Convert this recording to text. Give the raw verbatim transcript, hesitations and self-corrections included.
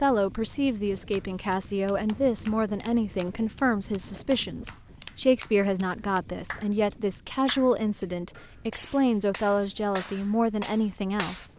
Othello perceives the escaping Cassio, and this, more than anything, confirms his suspicions. Shakespeare has not got this, and yet this casual incident explains Othello's jealousy more than anything else.